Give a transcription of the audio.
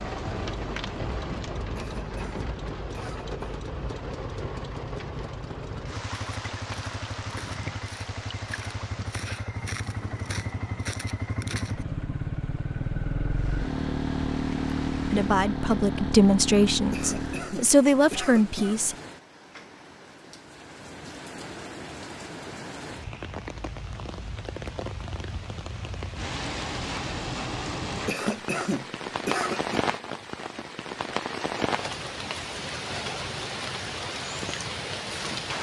Abide public demonstrations, so they left her in peace.